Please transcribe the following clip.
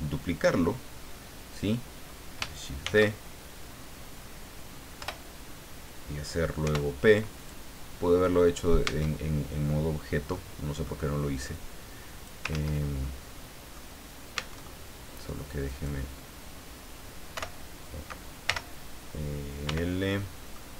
duplicarlo, ¿sí? Shift D y hacer luego P. Pude haberlo hecho en modo objeto, no sé por qué no lo hice. Solo que déjeme L